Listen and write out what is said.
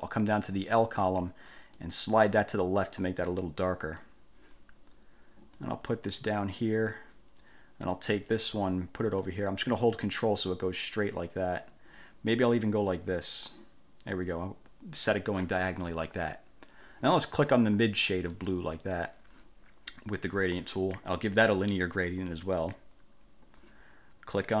I'll come down to the L column and slide that to the left to make that a little darker. And I'll put this down here, and I'll take this one, put it over here. I'm just going to hold Control so it goes straight like that. Maybe I'll even go like this. There we go. I'll set it going diagonally like that. Now let's click on the mid shade of blue like that with the gradient tool. I'll give that a linear gradient as well. Click